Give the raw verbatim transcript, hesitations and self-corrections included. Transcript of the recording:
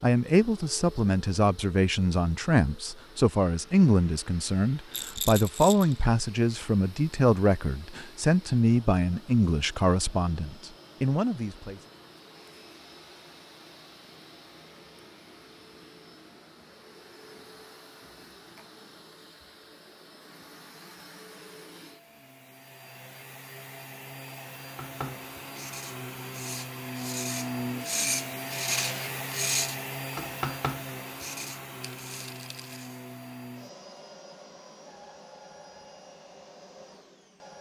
I am able to supplement his observations on tramps, so far as England is concerned, by the following passages from a detailed record sent to me by an English correspondent. In one of these places,